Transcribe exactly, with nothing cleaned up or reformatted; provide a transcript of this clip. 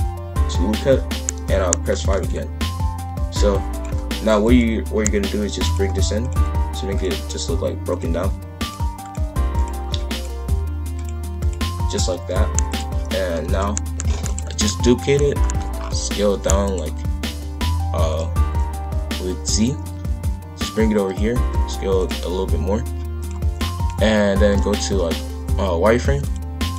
So one cut, and I'll press five again. So now what you what you're gonna do is just bring this in to make it just look like broken down, just like that. And now just duplicate it, scale it down like uh with Z. Just bring it over here, scale it a little bit more, and then go to like uh, wireframe,